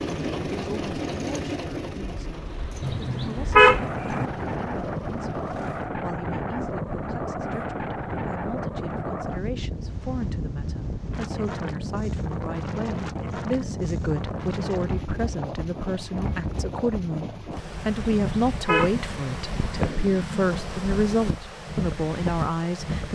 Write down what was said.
Foreign to the meta, and so turn aside from the right way. This is a good which is already present in the person who acts accordingly, and we have not to wait for it to appear first in the result, honourable in our eyes,